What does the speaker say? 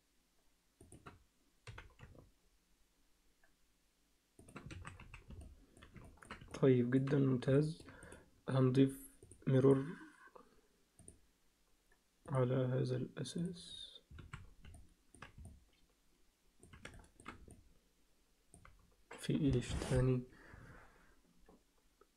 طيب جدا ممتاز. هنضيف ميرور على هذا الأساس. في ايش تاني؟